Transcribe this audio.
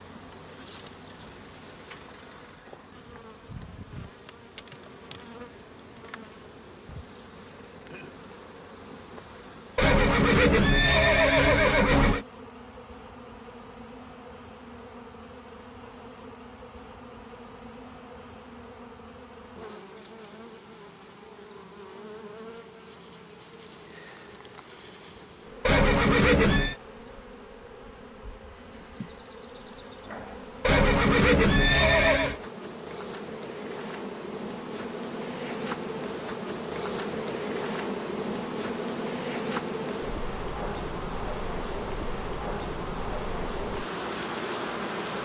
(no speech)